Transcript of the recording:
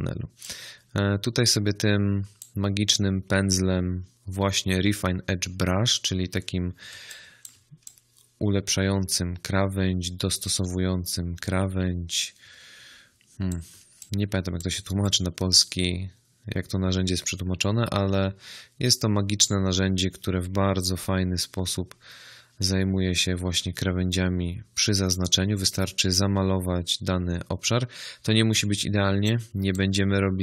panelu. Tutaj sobie tym magicznym pędzlem właśnie Refine Edge Brush, czyli takim ulepszającym krawędź, dostosowującym krawędź. Nie pamiętam, jak to się tłumaczy na polski, jak to narzędzie jest przetłumaczone, ale jest to magiczne narzędzie, które w bardzo fajny sposób zajmuje się właśnie krawędziami przy zaznaczeniu. Wystarczy zamalować dany obszar. To nie musi być idealnie, nie będziemy robili